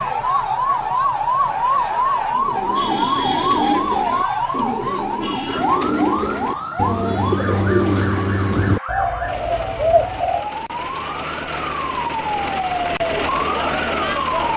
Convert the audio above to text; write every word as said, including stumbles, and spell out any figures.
(no speech)